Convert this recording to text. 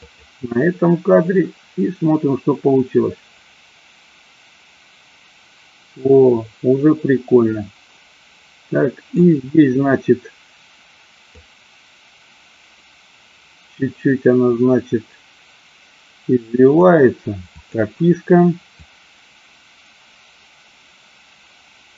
на этом кадре и смотрим, что получилось. О, уже прикольно. Так, и здесь, значит, чуть-чуть она, значит, извивается. Прописка.